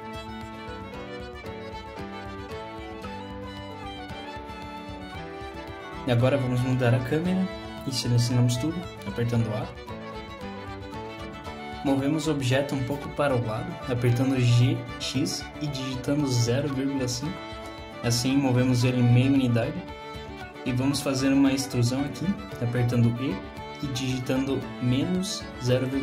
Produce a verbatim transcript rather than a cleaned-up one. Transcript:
Agora vamos mudar a câmera e selecionamos tudo, apertando A. Movemos o objeto um pouco para o lado, apertando G, X e digitando zero vírgula cinco. Assim movemos ele em meia unidade. E vamos fazer uma extrusão aqui, apertando E e digitando menos zero vírgula cinco.